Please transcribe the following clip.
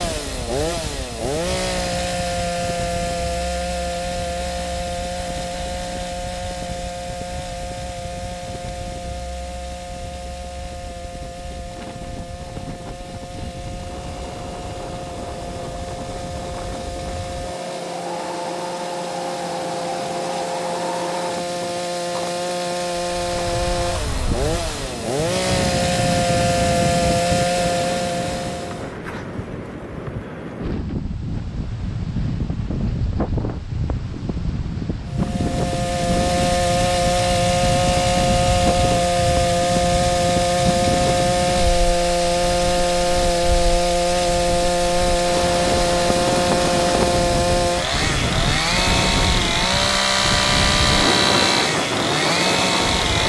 (no speech)